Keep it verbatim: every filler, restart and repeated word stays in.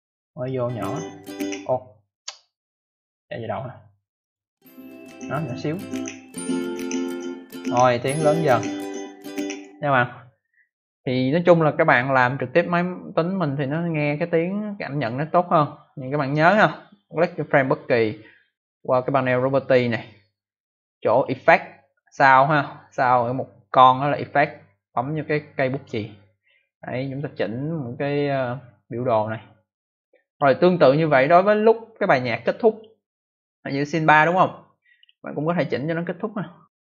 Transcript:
Mới vô nhỏ. Ô, chạy về đầu nè. Đó, nhỏ xíu. Rồi tiếng lớn dần nha bạn. Thì nói chung là các bạn làm trực tiếp máy tính mình thì nó nghe cái tiếng cảm nhận nó tốt hơn. Nhưng các bạn nhớ ha, click cái frame bất kỳ qua cái panel property này, chỗ effect sound ha, sound ở một con đó là effect, bấm vô cái cây bút chì. Đấy, chúng ta chỉnh một cái uh, biểu đồ này. Rồi tương tự như vậy đối với lúc cái bài nhạc kết thúc như scene ba đúng không? Bạn cũng có thể chỉnh cho nó kết thúc ha.